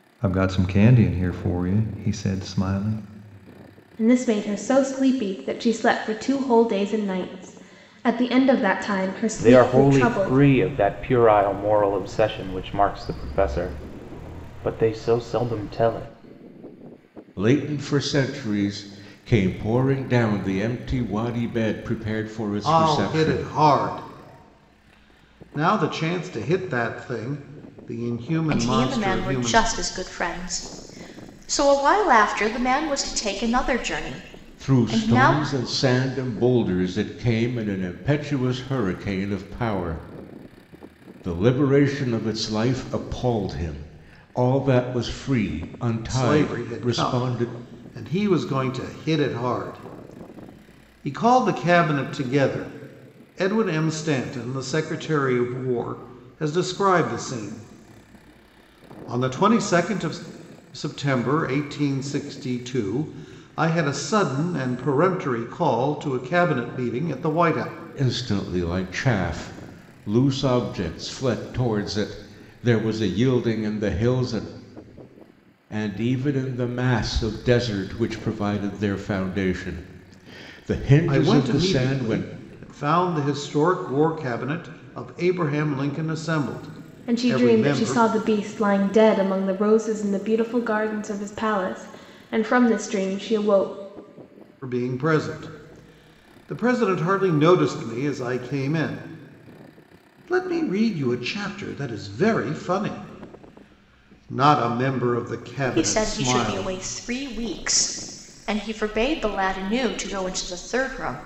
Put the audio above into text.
"I've got some candy in here for you," he said, smiling. And this made her so sleepy that she slept for 2 whole days and nights. At the end of that time, her sleep grew troubled. They are wholly free of that puerile moral obsession which marks the professor, but they so seldom tell it. Latent for centuries, came pouring down the empty wadi bed prepared for its reception. I'll hit it hard. Now the chance to hit that thing, the inhuman monster. And he and the man were just as good friends. So a while after, the man was to take another journey. Through stones and sand and boulders it came in an impetuous hurricane of power. The liberation of its life appalled him. All that was free, untied, responded, and he was going to hit it hard. He called the cabinet together. Edwin M. Stanton, the Secretary of War, has described the scene. On the 22nd of September, 1862, I had a sudden and peremptory call to a cabinet meeting at the White House. Instantly, like chaff, loose objects fled towards it. There was a yielding in the hills and even in the mass of desert which provided their foundation. The hinges of the sand went and found the historic war cabinet of Abraham Lincoln assembled. And she dreamed that she saw the beast lying dead among the roses in the beautiful gardens of his palace, and from this dream she awoke. For being present. The president hardly noticed me as I came in. Let me read you a chapter that is very funny. Not a member of the cabinet He said he should be away 3 weeks, and he forbade the lad anew to go into the 3rd room.